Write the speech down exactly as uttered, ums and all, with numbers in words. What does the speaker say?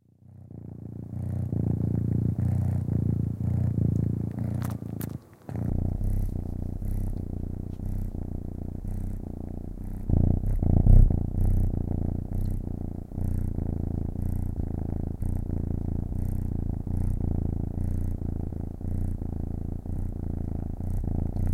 (no speech)